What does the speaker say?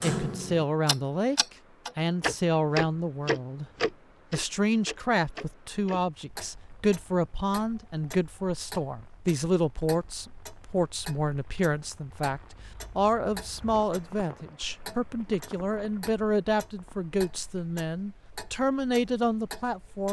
It could sail around the lake and sail around the world. A strange craft with two objects, good for a pond and good for a storm. These little ports more in appearance than fact, are of small advantage, perpendicular and better adapted for goats than men, terminated on the platform